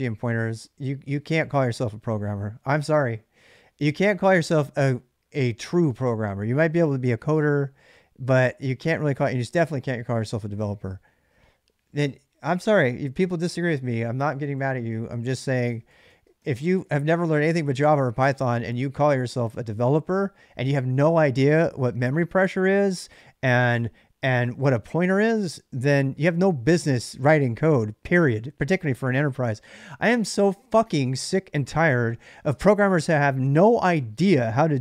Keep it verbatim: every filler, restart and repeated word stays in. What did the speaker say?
G M Pointers, you, you can't call yourself a programmer. I'm sorry. You can't call yourself a, a true programmer. You might be able to be a coder, but you can't really call, you just definitely can't call yourself a developer. Then I'm sorry, if people disagree with me, I'm not getting mad at you. I'm just saying, if you have never learned anything but Java or Python and you call yourself a developer and you have no idea what memory pressure is and and what a pointer is, then you have no business writing code, period, particularly for an enterprise. I am so fucking sick and tired of programmers that have no idea how to